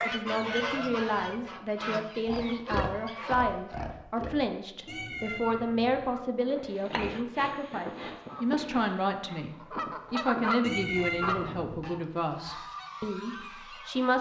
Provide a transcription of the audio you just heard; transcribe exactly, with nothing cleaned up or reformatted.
It is not good to realize that you have failed in the hour of trial, or flinched before the mere possibility of making sacrifices. You must try and write to me, if I can ever give you any little help or good advice. She must